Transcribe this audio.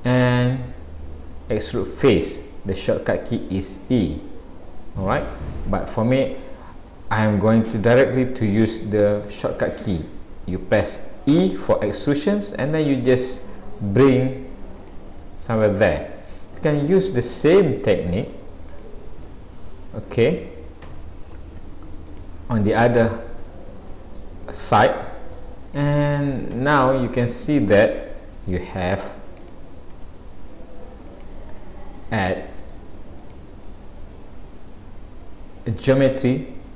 and extrude face, the shortcut key is E. Alright, but for me, I am going to directly to use the shortcut key. You press E for extrusions and then you just bring somewhere there. You can use the same technique, okay, on the other side, and now you can see that you have add a geometry